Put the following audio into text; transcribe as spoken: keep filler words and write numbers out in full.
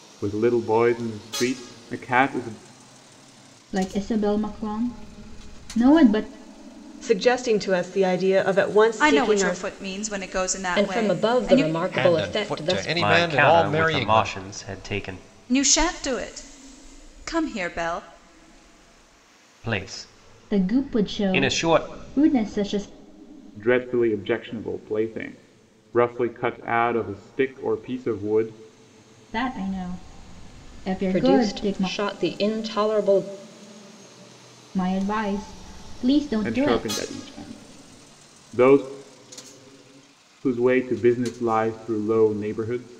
with little boys in the street. A cat is a... Like Isabelle Macron? No one but... Suggesting to us the idea of at once seeking I know what your our... foot means when it goes in that and way. And from above the and remarkable you... effect thus... Any my man encounter all with the Martians had taken... You shan't do it. Come here, Belle. Place. The goop would show... In a short... rudeness such as... dreadfully objectionable plaything, roughly cut out of a stick or piece of wood. That I know. If you're Produced, good, shot the intolerable... My advice, please don't and do it. And sharpened at each end. Those whose way to business lies through low neighborhoods,